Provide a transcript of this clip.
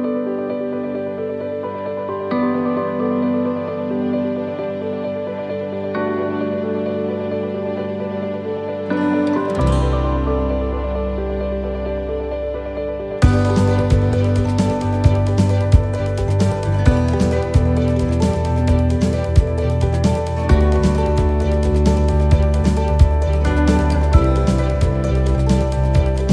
(no speech)